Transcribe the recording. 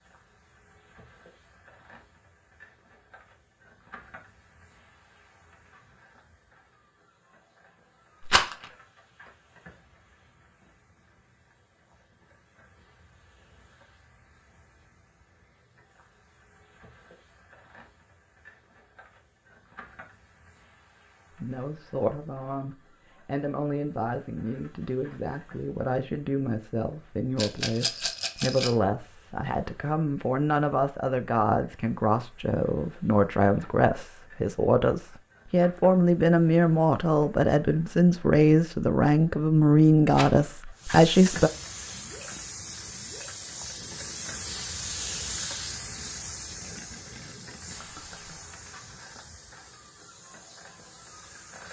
No, Sauron, and I'm only advising you to do exactly what I should do myself in your place. Nevertheless, I had to come, for none of us other gods can cross Jove, nor transgress his orders. He had formerly been a mere mortal, but had been since raised to the rank of a marine goddess. As she spoke,